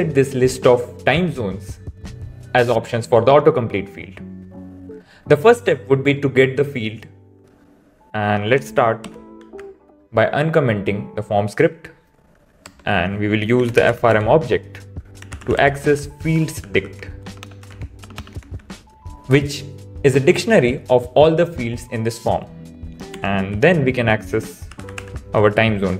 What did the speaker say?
this list of time zones as options for the autocomplete field. The first step would be to get the field, and let's start by uncommenting the form script, and we will use the FRM object to access fields dict, which is a dictionary of all the fields in this form, and then we can access our time zone